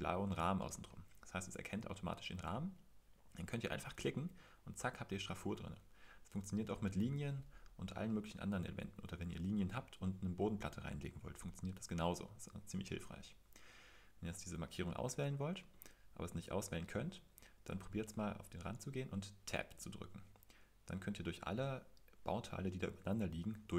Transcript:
blauen Rahmen außen drum. Das heißt, es erkennt automatisch den Rahmen. Dann könnt ihr einfach klicken und zack, habt ihr Schraffur drin. Das funktioniert auch mit Linien und allen möglichen anderen Elementen. Oder wenn ihr Linien habt und eine Bodenplatte reinlegen wollt, funktioniert das genauso. Das ist ziemlich hilfreich. Wenn ihr jetzt diese Markierung auswählen wollt, aber es nicht auswählen könnt, dann probiert es mal auf den Rand zu gehen und Tab zu drücken. Dann könnt ihr durch alle Bauteile, die da übereinander liegen,